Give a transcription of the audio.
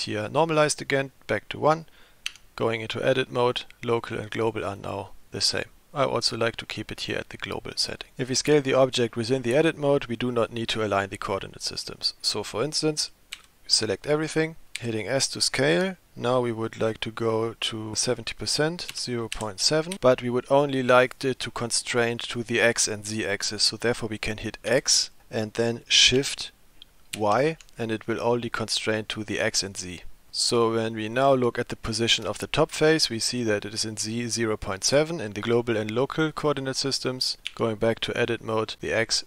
here normalized again, back to 1. Going into edit mode, local and global are now the same. I also like to keep it here at the global setting. If we scale the object within the edit mode, we do not need to align the coordinate systems. So for instance, select everything, hitting S to scale. Now we would like to go to 70%, 0.7, but we would only like it to constrain to the X and Z axis. So therefore we can hit X and then Shift Y, and it will only constrain to the X and Z. So when we now look at the position of the top face, we see that it is in Z 0.7 in the global and local coordinate systems. Going back to edit mode, the X